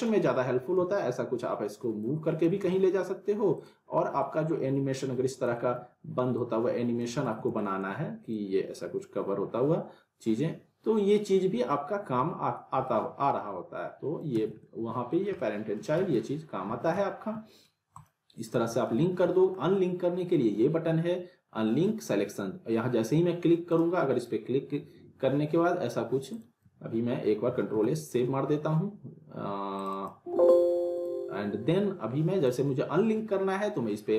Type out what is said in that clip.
में ज्यादा हेल्पफुल होता है। ऐसा कुछ आप इसको मूव करके भी कहीं ले जा सकते हो, और आपका जो एनिमेशन अगर इस तरह का बंद होता हुआ एनिमेशन आपको बनाना है कि ये ऐसा कुछ कवर होता हुआ चीजें, तो ये चीज भी आपका काम आ रहा होता है। तो ये वहां पे ये पेरेंट एंड चाइल्ड ये चीज काम आता है आपका। इस तरह से आप लिंक कर दो। अनलिंक करने के लिए ये बटन है अनलिंक सिलेक्शन। यहाँ जैसे ही मैं क्लिक करूंगा, अगर इस पे क्लिक करने के बाद ऐसा कुछ, अभी मैं एक बार Ctrl+S सेव मार देता हूं, एंड देन अभी मैं जैसे मुझे अनलिंक करना है तो मैं इस पे